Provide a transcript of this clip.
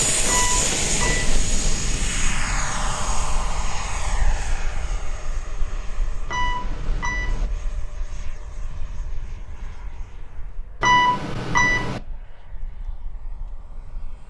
(no speech)